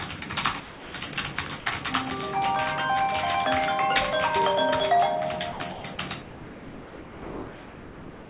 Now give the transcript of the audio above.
(no speech)